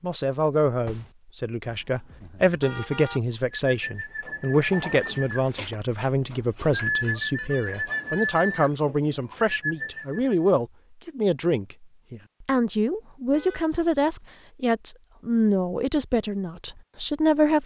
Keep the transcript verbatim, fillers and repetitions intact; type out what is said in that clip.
"Mosev, I'll go home," said Lukashka, evidently forgetting his vexation, and wishing to get some advantage out of having to give a present to his superior. "When the time comes I'll bring you some fresh meat, I really will. Get me a drink." Here. "And you? Will you come to the desk? Yet, no, it is better not. Should never have